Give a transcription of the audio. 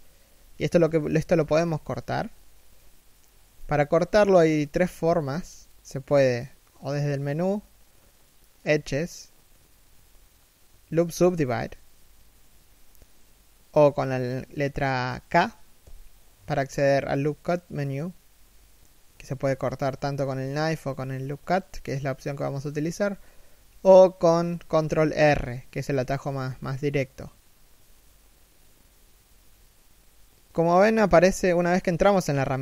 Y esto lo podemos cortar. Para cortarlo hay 3 formas. Se puede o desde el menú, Edges, Loop Subdivide, o con la letra K para acceder al Loop Cut Menu, que se puede cortar tanto con el Knife o con el Loop Cut, que es la opción que vamos a utilizar, o con Control R, que es el atajo más directo. Como ven, aparece una vez que entramos en la herramienta